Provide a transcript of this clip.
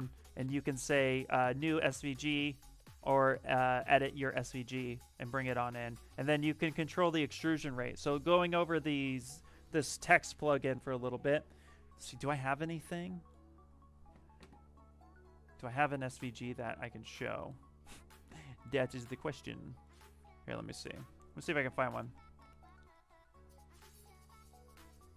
and you can say new SVG or edit your SVG and bring it on in. And then you can control the extrusion rate. So going over this text plugin for a little bit. See, do I have anything? Do I have an SVG that I can show? That is the question. Here, let me see. Let's see if I can find one.